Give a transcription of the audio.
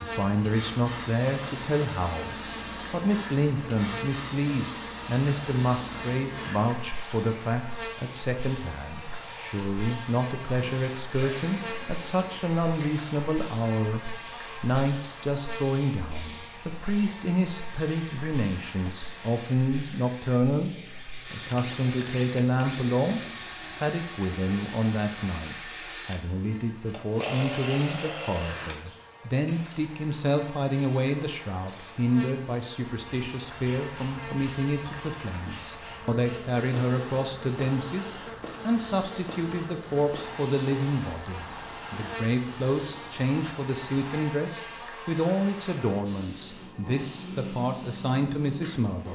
Finder is not there to tell how, but Miss Linton, Miss Lees, and Mr. Musgrave vouch for the fact at second hand. Surely not a pleasure excursion at such an unreasonable hour. Night just drawing down. The priest in his peregrinations, often nocturnal, accustomed to take a lamp along, had it with him on that night, having lit it before entering the corridor. Then Dick himself hiding away in the shroud, hindered by superstitious fear from committing it to the flames. Or they carried her across to Dempsey's and substituted the corpse for the living body. The grave clothes changed for the silken dress with all its adornments, this the part assigned to Mrs. Murdoch.